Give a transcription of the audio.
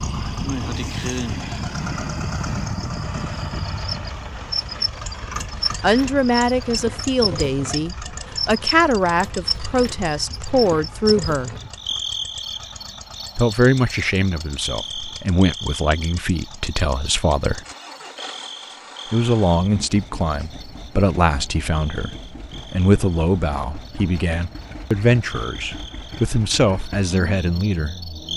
Nur die Grillen. Undramatic as a field daisy, a cataract of protest poured through her. Felt very much ashamed of himself and went with lagging feet to tell his father. It was a long and steep climb, but at last he found her, and with a low bow he began adventurers, with himself as their head and leader.